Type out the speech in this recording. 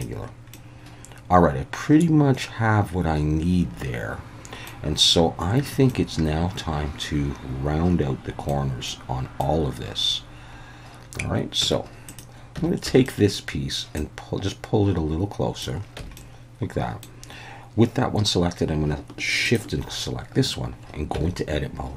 Singular. Alright, I pretty much have what I need there. And so I think it's now time to round out the corners on all of this. Alright, so I'm going to take this piece and just pull it a little closer, like that. With that one selected, I'm going to shift and select this one and go into edit mode.